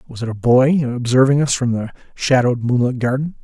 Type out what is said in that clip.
Was it a boy observing us from the shadowed moonlit garden?